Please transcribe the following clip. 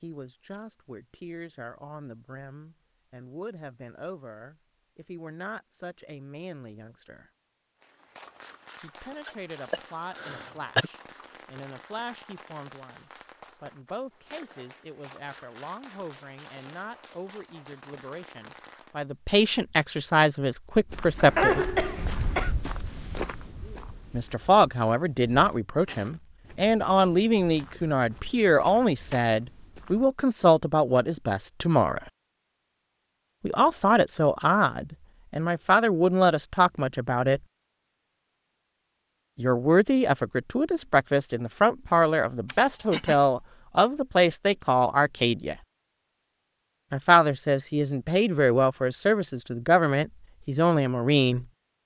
He was just where tears are on the brim, and would have been over if he were not such a manly youngster. He penetrated a plot in a flash, and in a flash he formed one. But in both cases it was after long hovering and not over-eager deliberation, by the patient exercise of his quick perceptors. Mr. Fogg, however, did not reproach him, and on leaving the Cunard pier only said, "We will consult about what is best tomorrow." We all thought it so odd, and my father wouldn't let us talk much about it. "You're worthy of a gratuitous breakfast in the front parlor of the best hotel of the place they call Arcadia. My father says he isn't paid very well for his services to the government. He's only a Marine.